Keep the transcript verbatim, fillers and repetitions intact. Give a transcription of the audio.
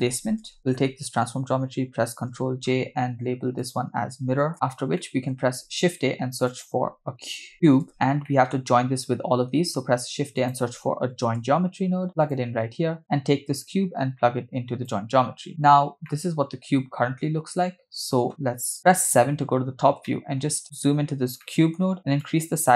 placement. We'll take this transform geometry, press control J and label this one as mirror, after which we can press shift A and search for a cube, and we have to join this with all of these. So press shift A and search for a join geometry node, plug it in right here, and take this cube and plug it into the join geometry. Now this is what the cube currently looks like. So let's press seven to go to the top view and just zoom into this cube node and increase the size